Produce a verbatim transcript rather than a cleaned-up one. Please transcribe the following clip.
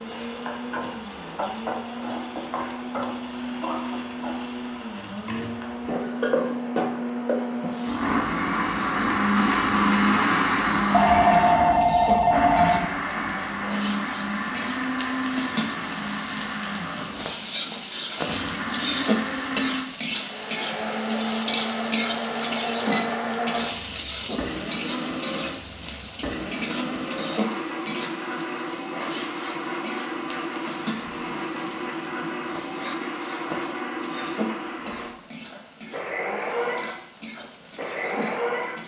(no speech)